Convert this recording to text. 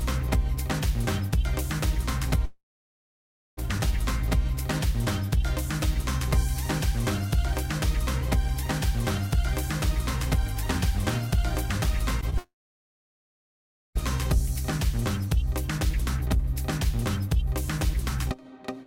(no speech)